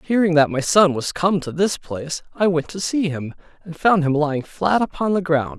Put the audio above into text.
Hearing that my son was come to this place, I went to see him, and found him lying flat upon the ground,